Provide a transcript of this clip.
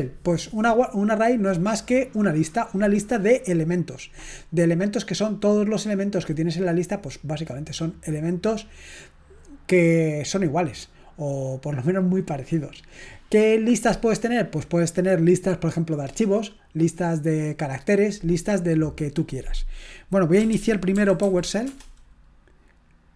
Pues un array no es más que una lista de elementos. De elementos que son todos los elementos que tienes en la lista, pues básicamente son elementos que son iguales, o por lo menos muy parecidos. ¿Qué listas puedes tener? Pues puedes tener listas, por ejemplo, de archivos, listas de caracteres, listas de lo que tú quieras. Bueno, voy a iniciar primero PowerShell.